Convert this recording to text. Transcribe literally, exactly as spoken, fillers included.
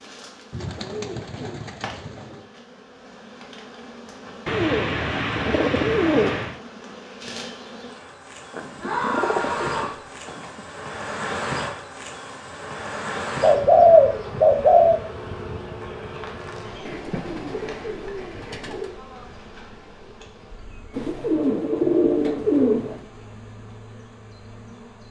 (no speech)